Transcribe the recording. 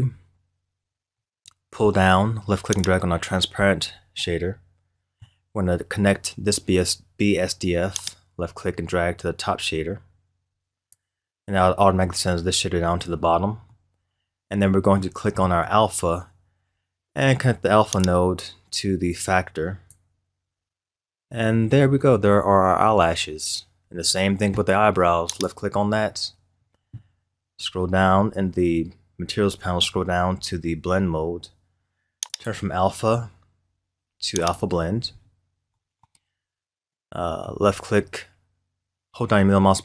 pull down, left click and drag on our transparent shader. We're going to connect this BSDF, left click and drag to the top shader. And now it automatically sends this shader down to the bottom. And then we're going to click on our alpha and connect the alpha node to the factor. And there we go, there are our eyelashes. And the same thing with the eyebrows, left click on that. Scroll down in the materials panel, scroll down to the blend mode. Turn from alpha to alpha blend. Left click, hold down your middle mouse